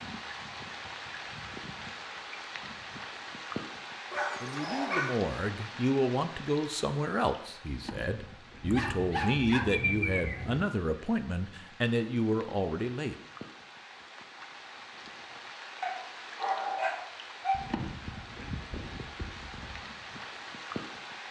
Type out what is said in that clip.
When you leave the morgue, you will want to go somewhere else, he said. You told me that you had another appointment and that you were already late.